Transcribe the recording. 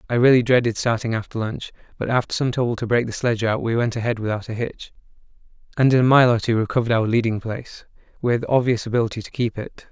I really dreaded starting after lunch, but after some trouble to break the sledge out, we went ahead without a hitch. And in a mile or two recovered our leading place, with obvious ability to keep it,